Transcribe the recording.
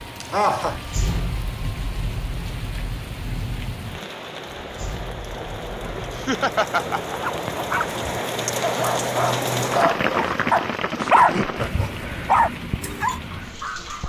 Ah!